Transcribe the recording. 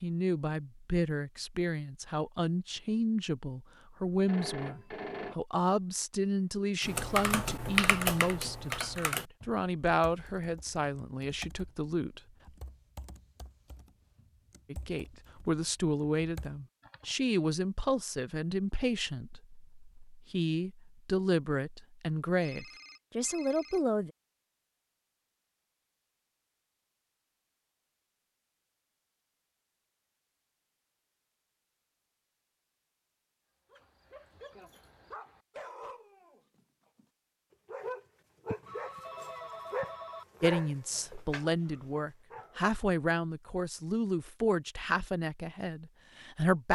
He knew by bitter experience how unchangeable her whims were, how obstinately she clung to even the most absurd. Durrani bowed her head silently as she took the loot. A gate where the stool awaited them. She was impulsive and impatient. He, deliberate and grave. Just a little below this. Getting in splendid work. Halfway round the course, Lulu forged half a neck ahead, and her back